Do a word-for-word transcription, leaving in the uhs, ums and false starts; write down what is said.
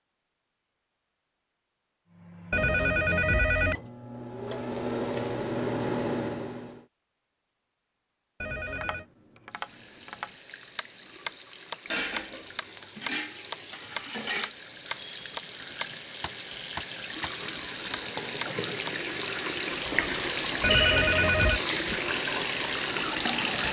(no speech)